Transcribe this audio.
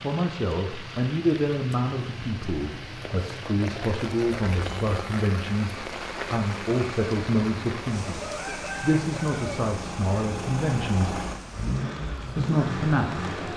For myself, I'm either a man of the people, as free as possible from the class conventions and all settled modes of thinking. This is not a side snarl of conventions. It's not fanatic.